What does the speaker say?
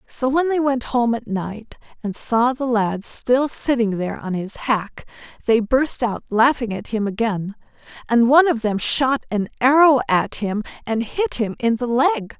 So when they went home at night and saw the lad still sitting there on his hack, they burst out laughing at him again, and one of them shot an arrow at him and hit him in the leg.